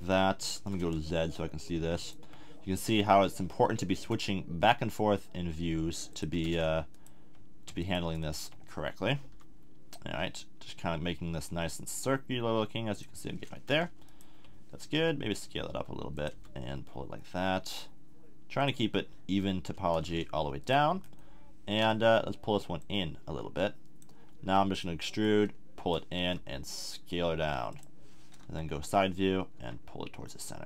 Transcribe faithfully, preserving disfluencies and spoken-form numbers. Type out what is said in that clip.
that, let me go to Z so I can see this. You can see how it's important to be switching back and forth in views to be uh, to be handling this correctly. All right, just kind of making this nice and circular looking, as you can see again right there. That's good. Maybe scale it up a little bit and pull it like that. Trying to keep it even topology all the way down. And uh, let's pull this one in a little bit. Now I'm just going to extrude, pull it in, and scale it down. And then go side view and pull it towards the center.